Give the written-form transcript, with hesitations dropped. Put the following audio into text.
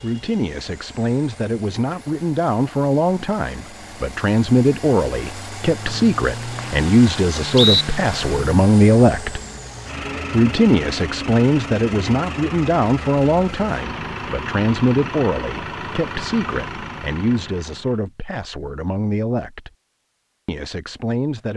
Rutinius explains that it was not written down for a long time, but transmitted orally, kept secret, and used as a sort of password among the elect. Rutinius explains that it was not written down for a long time, but transmitted orally, kept secret, and used as a sort of password among the elect. Rutinius explains that